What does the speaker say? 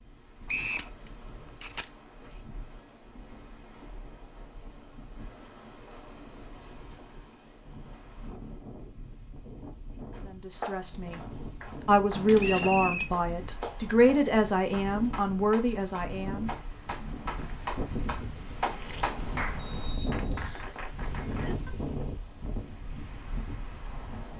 Distressed me. I was really alarmed by it. Degraded as I am, unworthy as I am.